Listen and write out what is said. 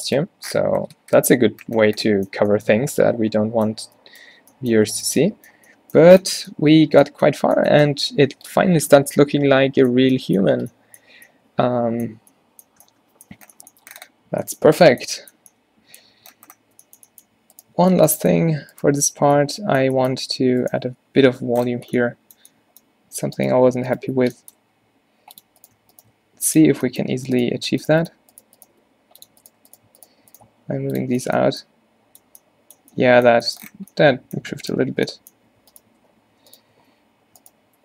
costume. So that's a good way to cover things that we don't want viewers to see. But we got quite far, and it finally starts looking like a real human. That's perfect. One last thing for this part, I want to add a bit of volume here. Something I wasn't happy with. Let's see if we can easily achieve that. I'm moving these out. Yeah, that improved a little bit.